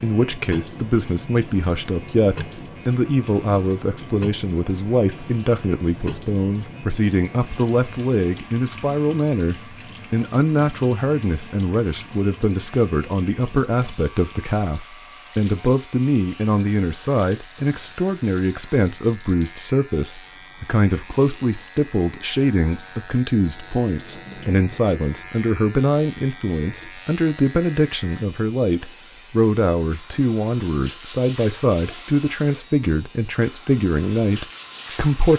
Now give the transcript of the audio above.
in which case the business might be hushed up yet, and the evil hour of explanation with his wife indefinitely postponed. Proceeding up the left leg in a spiral manner, an unnatural hardness and reddish would have been discovered on the upper aspect of the calf, and above the knee and on the inner side, an extraordinary expanse of bruised surface, a kind of closely stippled shading of contused points. And in silence, under her benign influence, under the benediction of her light, rode our two wanderers side by side through the transfigured and transfiguring night, comporting